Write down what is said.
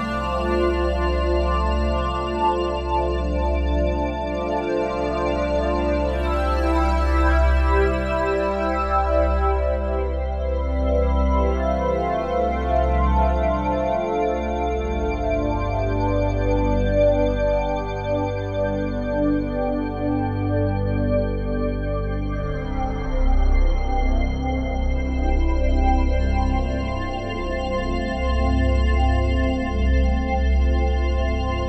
(no speech)